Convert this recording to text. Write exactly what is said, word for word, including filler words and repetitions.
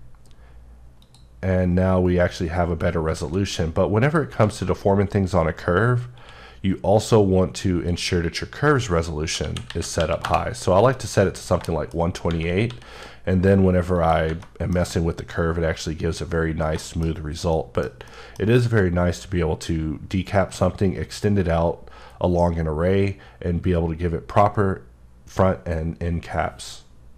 And now we actually have a better resolution. But whenever it comes to deforming things on a curve, you also want to ensure that your curve's resolution is set up high. So I like to set it to something like one twenty-eight, and then whenever I am messing with the curve, it actually gives a very nice smooth result. But it is very nice to be able to decap something, extend it out along an array, and be able to give it proper front and end caps.